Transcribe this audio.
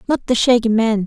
not the shaggy man.